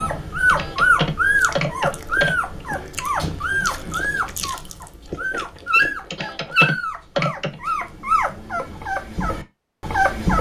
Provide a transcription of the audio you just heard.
(no speech)